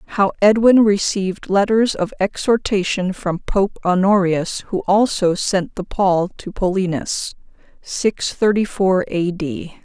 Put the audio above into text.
how Edwin received letters of exhortation from Pope Honorius, who also sent the pall to Paulinus. 634 AD.